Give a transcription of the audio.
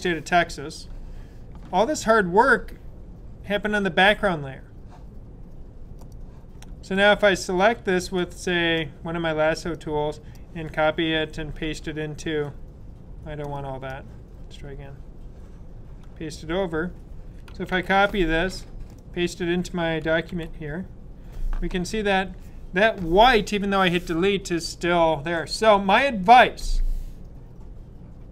state of Texas. All this hard work happened on the background layer. So now if I select this with, say, one of my lasso tools and copy it and paste it into, I don't want all that. Let's try again. Paste it over. So if I copy this, paste it into my document here, we can see that that white, even though I hit delete, is still there. So my advice